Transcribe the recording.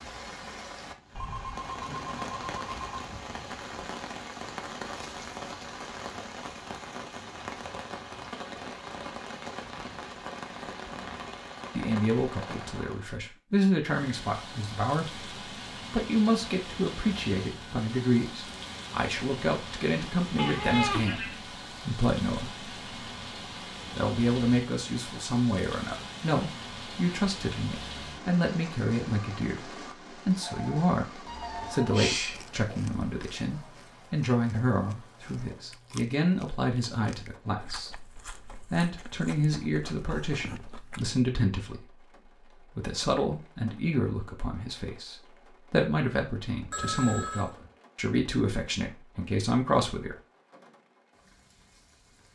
The amiable couple to their refreshment. This is a charming spot, Mr. Bowers, but you must get to appreciate it by degrees. I shall look out to get into company with Dennis Cannon, replied Noah. They'll be able to make us useful some way or another. No, you trusted in me, and let me carry it like a deer. And so you are, said the lady, chucking him under the chin, and drawing her arm through his. He again applied his eye to the glass, and, turning his ear to the partition, listened attentively, with a subtle and eager look upon his face that might have appertained to some old goblin. She'll be too affectionate, in case I'm cross with her.